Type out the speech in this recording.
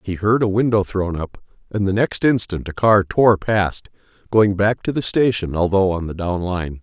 He heard a window thrown up, and the next instant a car tore past, going back to the station, although on the down line.